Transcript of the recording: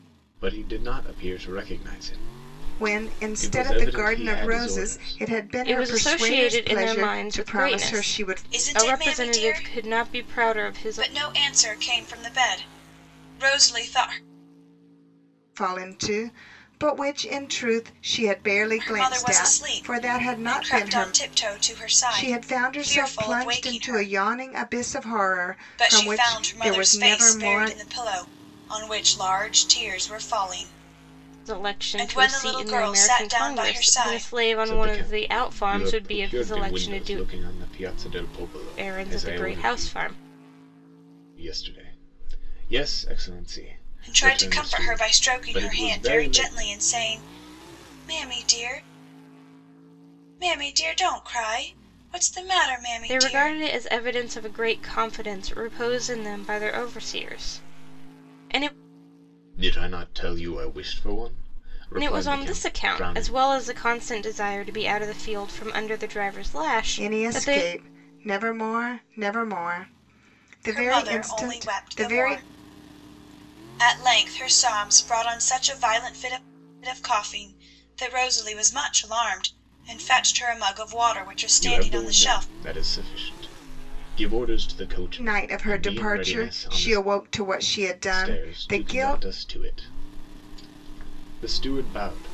but he did not appear to recognize him. When, instead of the Garden of Roses, it had been her persuader's pleasure to promise her she would... A representative could not be prouder of his... But no answer came from the bed. Rosalie thought... fall into, but which, in truth, she had barely glanced at, asleep, for that had not been her... on tiptoe to her side, she had found herself plunged into a yawning abyss of horror, but from which there was never more... in the pillow, on which large tears were falling. Election to a seat in the American Congress, then a slave on one of the out farms would be of his election to do errands at the great house farm. Yesterday. Yes, Excellency. And tried to comfort her by stroking her hand very gently and saying, Mammy dear, don't cry. What's the matter, Mammy dear? They regarded it as evidence of a great confidence reposed in them by their overseers. And it... Did I not tell you I wished for one? And it was on this account, as well as the constant desire to be out of the field from under the driver's lash, any escape, nevermore, nevermore. The very instant, only wept the very... At length her sobs brought on such a violent fit of coughing that Rosalie was much alarmed, and fetched her a mug of water which was standing on the shelf. That is sufficient. Give orders to the coach. Night of her departure, she awoke to what she had done. The guilt. The steward bowed.